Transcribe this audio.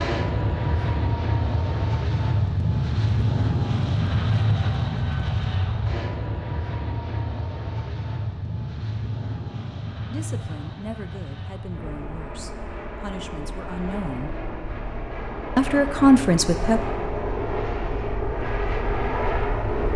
Discipline, never good, had been growing worse. Punishments were unknown. After a conference with Pep